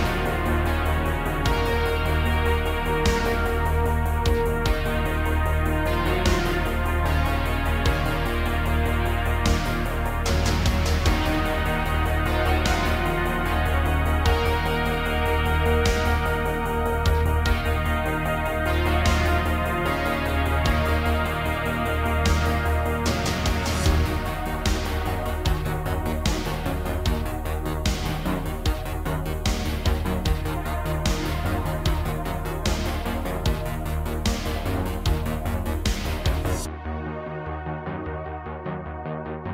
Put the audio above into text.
(no speech)